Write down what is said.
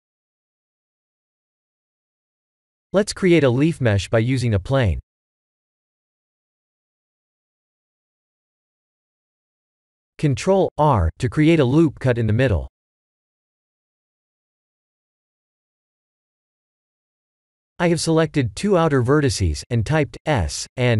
Let's create a leaf mesh by using a plane. Ctrl+R to create a loop cut in the middle. I have selected two outer vertices and typed S and